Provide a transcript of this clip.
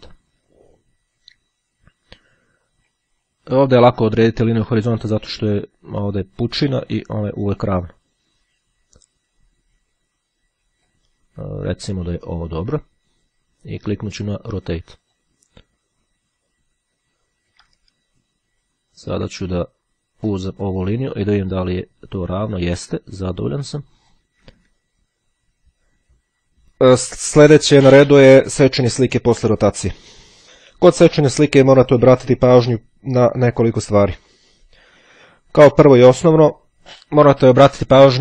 Ovdje je lako odrediti liniju horizonta zato što je ovdje pučina i ona je uvijek ravna. Recimo da je ovo dobro i kliknut ću na Rotate. Sada ću da uzem ovu liniju i da vidim da li je to ravno. Jeste, zadovoljan sam. Sljedeće na redu je sečenje slike posle rotacije. Kod sečenja slike morate obratiti pažnju na nekoliko stvari. Kao prvo i osnovno, morate obratiti pažnju